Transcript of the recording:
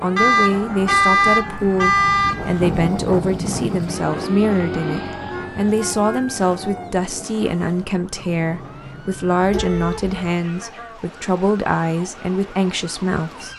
On their way, they stopped at a pool, and they bent over to see themselves mirrored in it, and they saw themselves with dusty and unkempt hair, with large and knotted hands, with troubled eyes, and with anxious mouths.